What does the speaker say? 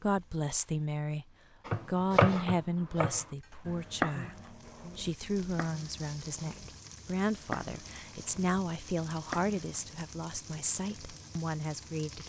God bless thee, Mary. God in heaven bless thee, poor child." She threw her arms round his neck. "Grandfather, it's now I feel how hard it is to have lost my sight. One has grieved